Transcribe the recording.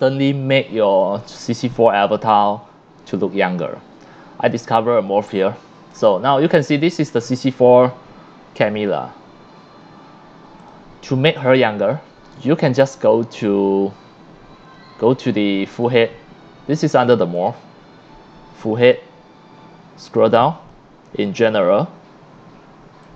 instantly make your CC4 avatar to look younger. I discovered a morph here. So now you can see this is the CC4 Camilla. To make her younger, you can just go to the full head. This is under the morph. Full head. Scroll down in general.